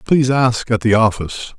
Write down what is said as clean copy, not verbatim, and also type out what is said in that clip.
please ask at the office.